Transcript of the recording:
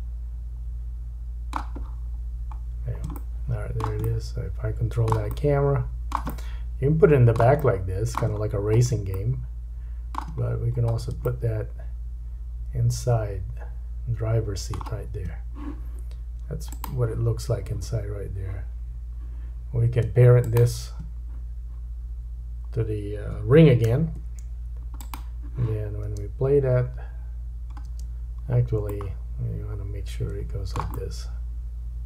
Alright, there it is. So if I control that camera, you can put it in the back like this, kind of like a racing game, but we can also put that inside the driver's seat right there. That's what it looks like inside right there. We can parent this to the ring again, and then when we play that, actually you want to make sure it goes like this.